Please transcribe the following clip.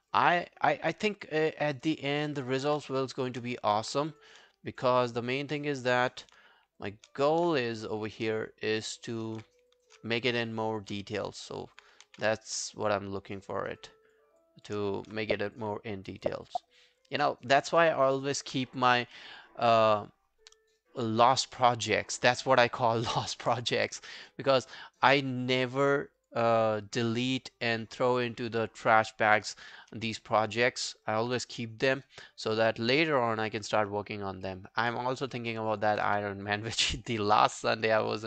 I think at the end the results is going to be awesome, because the main thing is that my goal is over here is to make it in more details. So that's what I'm looking for, it to make it more in details. You know, that's why I always keep my lost projects. That's what I call lost projects, because I never delete and throw into the trash bags these projects. I always keep them so that later on I can start working on them. I'm also thinking about that Iron Man, which the last Sunday I was